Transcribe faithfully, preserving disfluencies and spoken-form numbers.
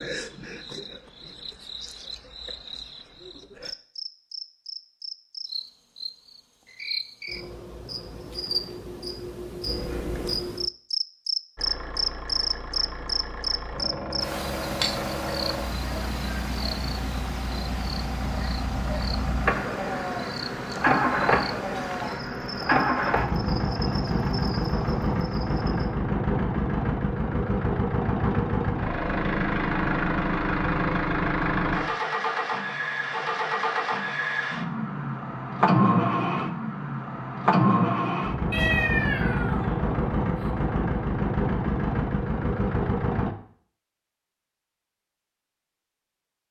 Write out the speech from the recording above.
(no speech)